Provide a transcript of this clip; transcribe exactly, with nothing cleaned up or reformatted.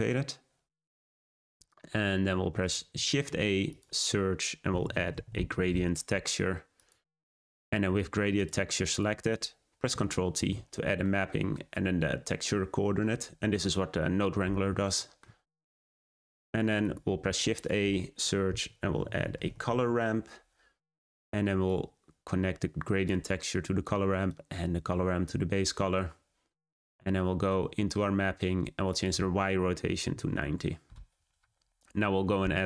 activated. And then we'll press Shift A, search, and we'll add a gradient texture. And then with gradient texture selected, press Control T to add a mapping and then the texture coordinate. And this is what the Node Wrangler does. And then we'll press Shift A, search, and we'll add a color ramp. And then we'll connect the gradient texture to the color ramp and the color ramp to the base color. And then we'll go into our mapping and we'll change the Y rotation to ninety. Now we'll go and add